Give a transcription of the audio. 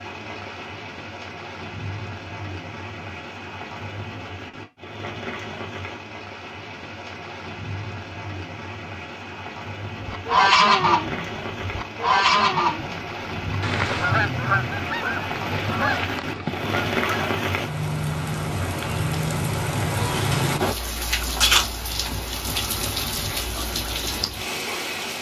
(no speech)